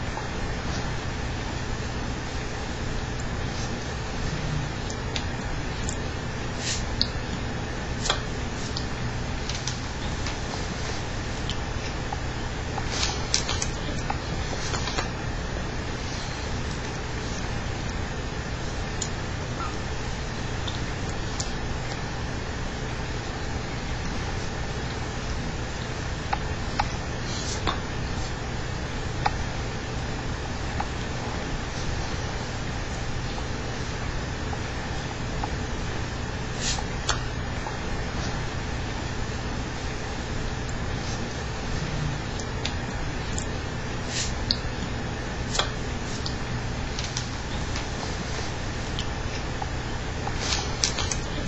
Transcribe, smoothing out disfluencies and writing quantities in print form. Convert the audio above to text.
(no speech)